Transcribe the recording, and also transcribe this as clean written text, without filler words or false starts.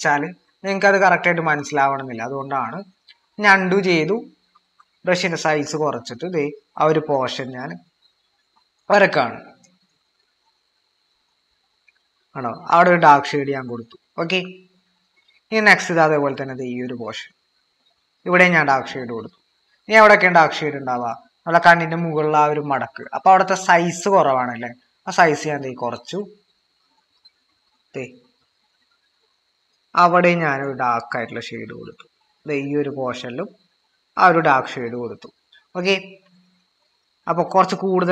വെച്ചാൽ നിങ്ങൾക്കത് കറക്റ്റായിട്ട് മനസ്സിലാവണമെന്നില്ല. അതുകൊണ്ടാണ് ഞാൻ അൺഡു ചെയ്തു. ബ്രഷിൻ്റെ സൈസ് കുറച്ചിട്ട് ഇതേ ആ ഒരു പോർഷൻ ഞാൻ വരക്കാണ്. ആണോ, അവിടെ ഒരു ഡാർക്ക് ഷെയ്ഡ് ഞാൻ കൊടുത്തു. ഓക്കെ, ഇനി നെക്സ്റ്റ് ഇത് അതേപോലെ തന്നെ ഈ ഒരു പോർഷൻ ഇവിടെ ഞാൻ ഡാർക്ക് ഷെയ്ഡ് കൊടുത്തു. ഇനി എവിടെയൊക്കെയാണ് ഡാർക്ക് ഷെയ്ഡ് ഉണ്ടാവുക? നമ്മളെ കണ്ണിൻ്റെ മുകളിൽ ആ ഒരു മടക്ക്, അപ്പോൾ അവിടുത്തെ സൈസ് കുറവാണല്ലേ, ആ സൈസ് ഞാൻ കുറച്ചു. അവിടെ ഞാനൊരു ഡാർക്ക് ആയിട്ടുള്ള ഷെയ്ഡ് കൊടുത്തു. ഈ ഒരു പോർഷനിലും ആ ഒരു ഡാർക്ക് ഷെയ്ഡ് കൊടുത്തു. ഓക്കെ, അപ്പോൾ കുറച്ച് കൂടുതൽ